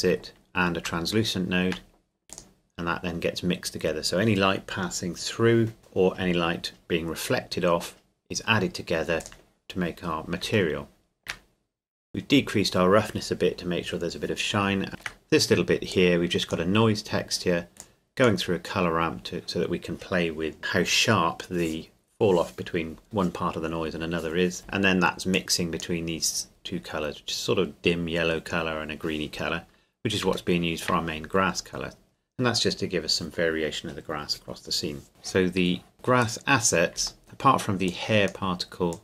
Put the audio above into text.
it and a translucent node, and that then gets mixed together. So any light passing through or any light being reflected off is added together to make our material. We've decreased our roughness a bit to make sure there's a bit of shine. This little bit here, we've just got a noise texture going through a color ramp so that we can play with how sharp the fall off between one part of the noise and another is, and then that's mixing between these two colors, which is sort of dim yellow color and a greeny color, which is what's being used for our main grass color. And that's just to give us some variation of the grass across the scene. So the grass assets, apart from the hair particle